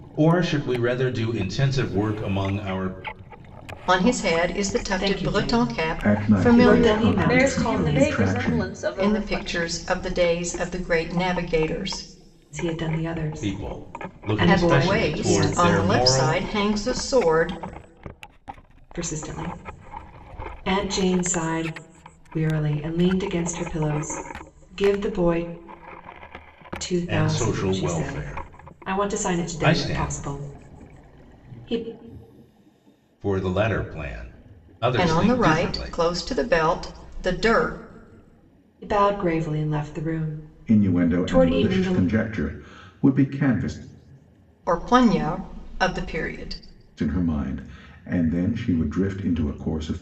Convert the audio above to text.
Or should we rather do intensive work among our... On his head is the tufted Breton cap, familiar in the pictures of the days of the great navigators. He had done the others. People. And at the waist, on the left side, hangs the sword. Persistently. Aunt Jane sighed wearily and leaned against her pillows. Give the boy $2,000, and social welfare. Said. I want to sign it today if possible. For the latter plan. Others and on the right, close to the belt, the dirt. He bowed gravely and left the room. Innuendo and malicious conjecture would be canvassed, or poignard, of the period, in her mind, and then she would drift into a course of